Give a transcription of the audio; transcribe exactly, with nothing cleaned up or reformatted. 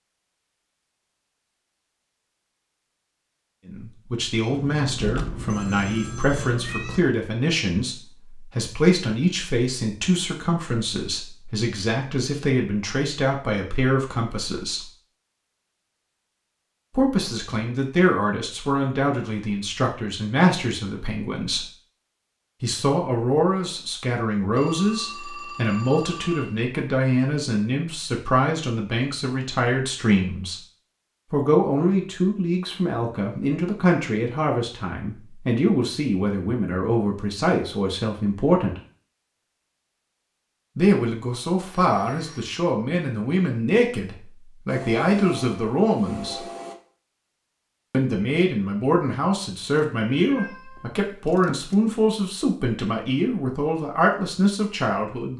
in which the old master, from a naive preference for clear definitions, has placed on each face in two circumferences, as exact as if they had been traced out by a pair of compasses. Porpoises claimed that their artists were undoubtedly the instructors and masters of the penguins. He saw auroras scattering roses, and a multitude of naked Dianas and nymphs surprised on the banks of retired streams. For go only two leagues from Alca into the country at harvest time, and you will see whether women are over-precise or self-important. They will go so far as to show men and women naked, like the idols of the Romans. When the maid in my boarding house had served my meal, I kept pouring spoonfuls of soup into my ear with all the artlessness of childhood.